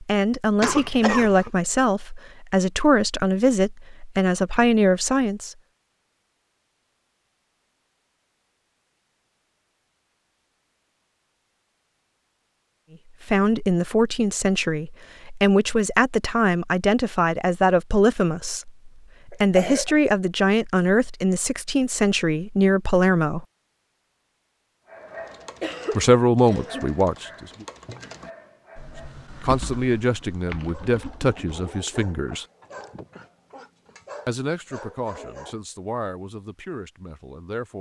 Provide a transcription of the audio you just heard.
And unless he came here like myself, as a tourist on a visit, and as a pioneer of science, found in the 14th century, and which was at the time identified as that of Polyphemus, and the history of the giant unearthed in the 16th century near Palermo. For several moments we watched, constantly adjusting them with deft touches of his fingers. As an extra precaution, since the wire was of the purest metal and therefore